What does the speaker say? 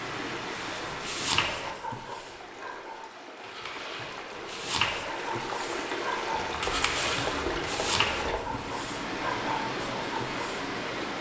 (no speech)